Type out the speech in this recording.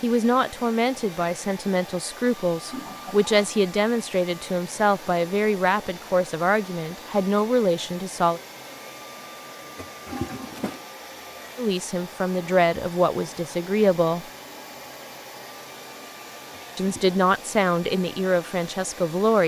He was not tormented by sentimental scruples, which, as he had demonstrated to himself by a very rapid course of argument, had no relation to solitude. Release him from the dread of what was disagreeable. Did not sound in the ear of Francesco Valori.